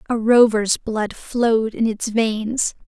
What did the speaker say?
A rover's blood flowed in its veins.